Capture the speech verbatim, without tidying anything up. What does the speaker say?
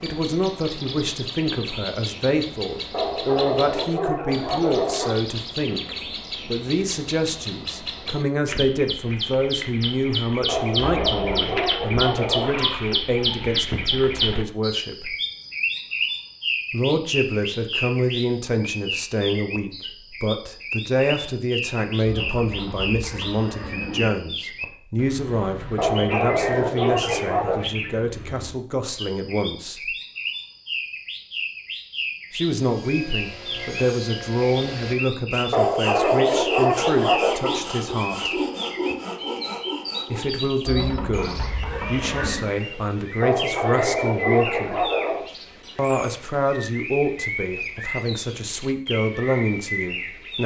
It was not that he wished to think of her as they thought, or that he could be brought so to think, but these suggestions, coming as they did from those who knew how much he liked the woman, amounted to ridicule aimed against the purity of his worship. Lord Giblet had come with the intention of staying a week, but, the day after the attack made upon him by Missus Montacute Jones, news arrived which made it absolutely necessary that he should go to Castle Gosling at once. She was not weeping, but there was a drawn, heavy look about her face which, in truth, touched his heart. "If it will do you good, you shall say I am the greatest rascal walking. You are as proud as you ought to be of having such a sweet girl belonging to you.